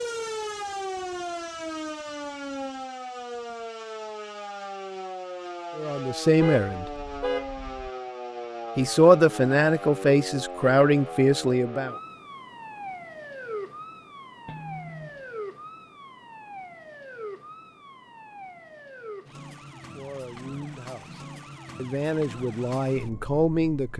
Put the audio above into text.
On the same errand. He saw the fanatical faces crowding fiercely about. For a ruined house. The advantage would lie in combing the